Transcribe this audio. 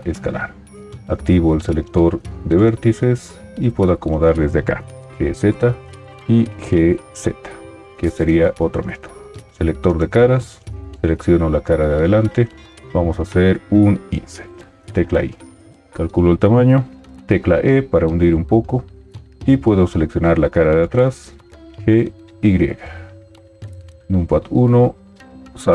escalar. Activo el selector de vértices y puedo acomodar desde acá GZ y GZ, que sería otro método. Selector de caras, selecciono la cara de adelante, vamos a hacer un inset, tecla I. Calculo el tamaño, tecla E para hundir un poco y puedo seleccionar la cara de atrás, GY. Numpad 1,